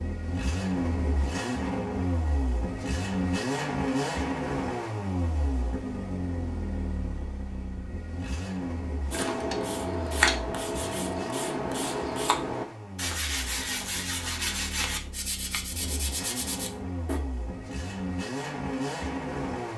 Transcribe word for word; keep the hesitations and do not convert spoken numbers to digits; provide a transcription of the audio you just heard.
(no speech)